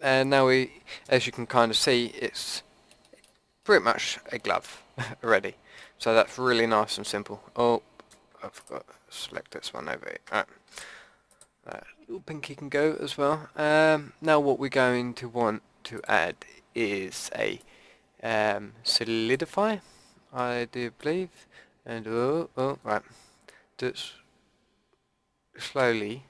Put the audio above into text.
and now as you can kind of see, it's pretty much a glove already. So that's really nice and simple. Oh, I forgot to select this one over here. Alright. Little pinky can go as well. Now what we're going to want to add is a solidify, I do believe. And right, just slowly